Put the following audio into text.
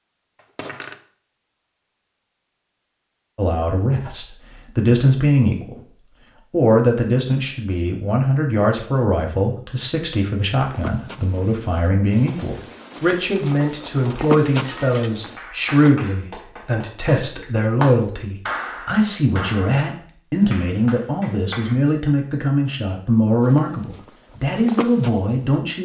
Allow to rest, the distance being equal, or that the distance should be 100 yards for a rifle to 60 for the shotgun, the mode of firing being equal. Richard meant to employ these fellows shrewdly and test their loyalty. I see what you're at, intimating that all this was merely to make the coming shot the more remarkable. Daddy's little boy, don't you